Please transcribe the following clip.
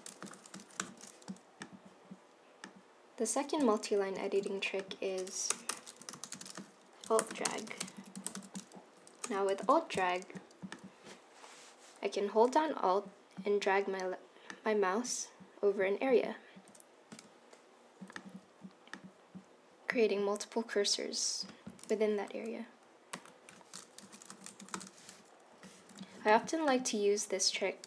The second multi-line editing trick is alt drag. Now with alt drag, I can hold down alt and drag my mouse over an area, creating multiple cursors within that area. I often like to use this trick